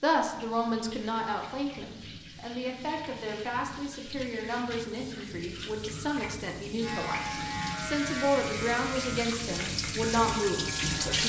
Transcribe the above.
Thus the Romans could not outflank him, and the effect of their vastly superior numbers in infantry would to some extent be neutralized. Sensible that the ground was against him, would not move, but